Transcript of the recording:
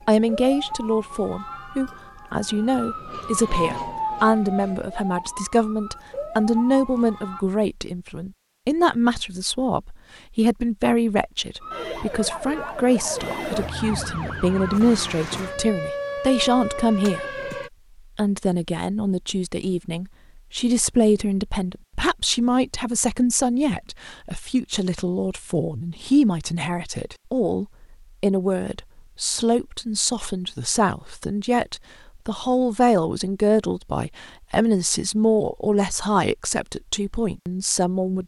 I am engaged to Lord Fawn, who, as you know, is a peer, and a member of Her Majesty's government, and a nobleman of great influence. In that matter of the swab, he had been very wretched, because Frank Greystock had accused him of being an administrator of tyranny. They shan't come here. And then again, on the Tuesday evening, she displayed her independence. Perhaps she might have a second son yet, a future little Lord Fawn, and he might inherit it. All, in a word, sloped and softened to the south, and yet the whole vale was engirdled by eminences more or less high, except at 2 points. Someone would